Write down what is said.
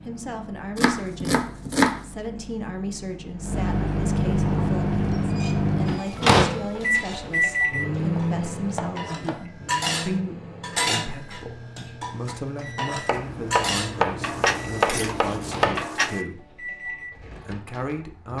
Himself an Army surgeon, 17 Army surgeons sat on his case in the Philippines, and like the Australian specialists, confessed themselves beaten. Impeccable. Must have left nothing for the divine grace, and appeared by spirit too, and carried our